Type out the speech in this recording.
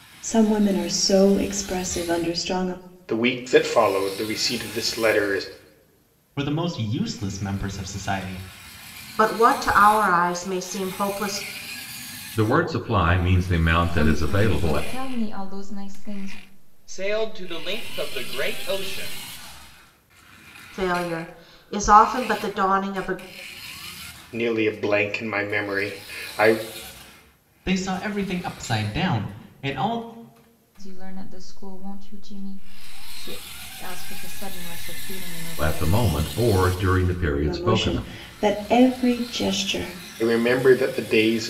Some women are so expressive under strong... The week that followed the receipt of this letter were the most useless members of society. But what to our eyes may seem hopeless... The word supply means the amount that is available. Tell me all those nice things. Sailed to the length of the great ocean. Failure is often but the dawning of a... Nearly a blank in my memory. They saw everything upside down, and all... You learn at the school, won't you, Jimmy? She asked with a sudden rush of feeling in her... At the moment, or during the period spoken. That every gesture... I remember that the days